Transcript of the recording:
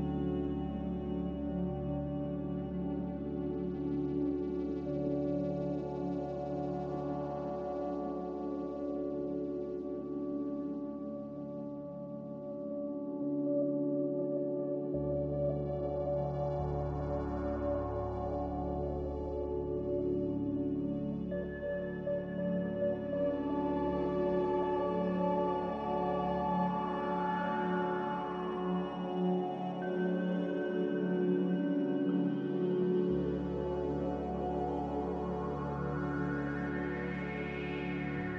(no speech)